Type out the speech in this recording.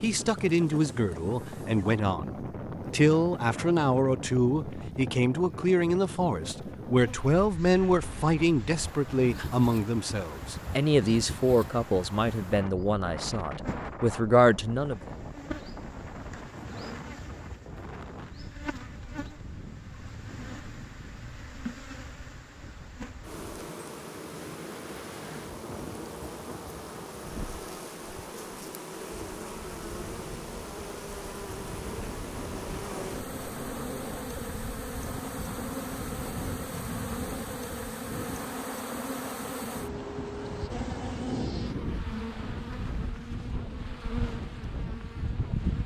He stuck it into his girdle and went on, till after an hour or two he came to a clearing in the forest where 12 men were fighting desperately among themselves. Any of these 4 couples might have been the one I sought, with regard to none of them.